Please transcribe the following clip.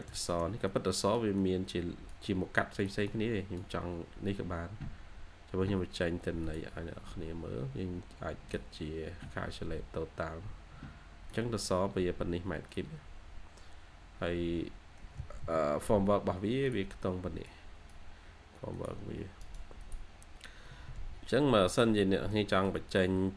sò này các bất sò về miền chỉ một cặp xanh cái này nhưng trong này các bạn cho bao nhiêu một tranh tình này anh này mới nhưng ai kết chỉ khai sẽ lại tổ tạo chẳng được sò bây giờ phần này mạnh kịp hay form work bảo việc tông phần này form work vì chẳng mà sân gì nữa hay trong bạch tranh